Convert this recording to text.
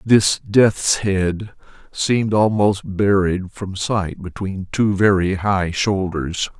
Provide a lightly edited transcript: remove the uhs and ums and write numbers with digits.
This death's head seemed almost buried from sight between two very high shoulders.